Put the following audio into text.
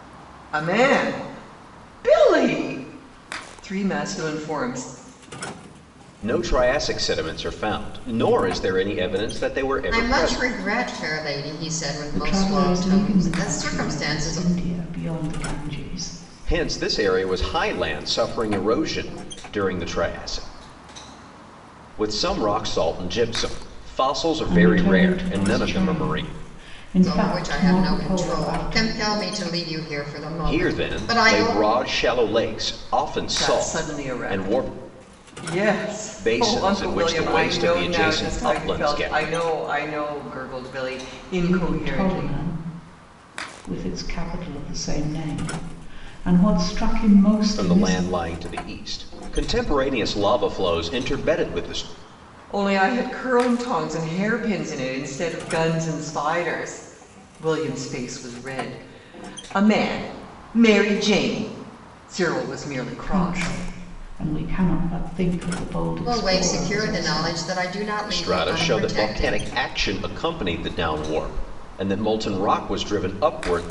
A man. Billy! 3 masculine forms. No Triassic sediments are found, nor is there any evidence that they were ever present. I much regret, fair lady, he said with most suave tones, that circumstances of India beyond the Ganges. Hence, this area was highland suffering erosion during the Triassic. With some rock salt and gypsum, fossils are very rare, and none of them are marine. Over which I have no control. Compel me to leave you here for the moment. Here, then, lay broad, shallow lakes, often salt, and warm basins in which the waste of the adjacent uplands gathered. I know, gurgled Billy, incoherently. With its capital of the same name. And what struck him most from the land lying to the east. Contemporaneous lava flows interbedded with this. Only I had curling tongs and hairpins in it instead of guns and spiders. William's face was red. A man. Mary Jane. Cyril was merely cross. And we cannot but think of the bold explorers. Well, wait, secure the knowledge that I do not leave strata show that volcanic action accompanied the down warp, and that molten rock was driven upward